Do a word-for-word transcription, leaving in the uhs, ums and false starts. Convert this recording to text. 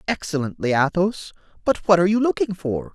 Excellently, Athos. But what are you looking for?